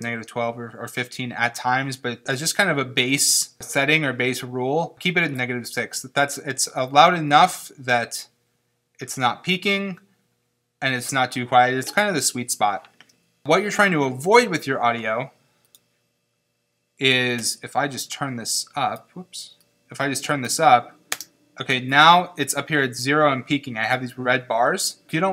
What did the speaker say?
-12 or 15 at times, but as just kind of a base setting or base rule, keep it at -6. It's loud enough that it's not peaking and it's not too quiet. It's kind of the sweet spot. What you're trying to avoid with your audio is if I just turn this up, okay, now it's up here at 0 and peaking. I have these red bars. If you don't